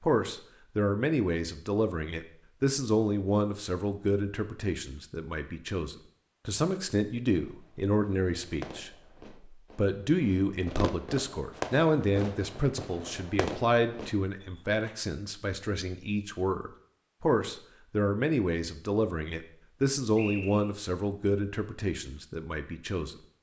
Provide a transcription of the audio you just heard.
course, there are many ways of delivering it. This is only one of several good interpretations that might be chosen. To some extent you do, in ordinary speech. But do you in public discourse? Now and then this principle should be applied to an emphatic sentence by stressing each word. Of course, there are many ways of delivering it. This is only one of several good interpretations that might be chosen.